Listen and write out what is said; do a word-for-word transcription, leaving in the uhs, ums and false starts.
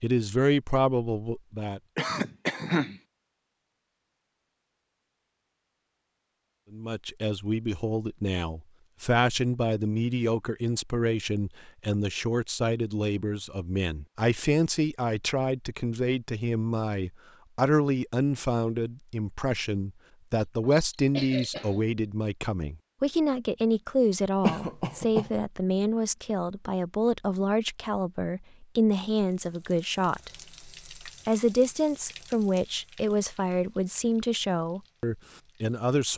it is very probable that much as we behold it now, fashioned by the mediocre inspiration and the short-sighted labors of men. I fancy I tried to convey to him my utterly unfounded impression that the West Indies awaited my coming. We cannot get any clues at all, save that the man was killed by a bullet of large caliber in the hands of a good shot, as the distance from which it was fired would seem to show, and other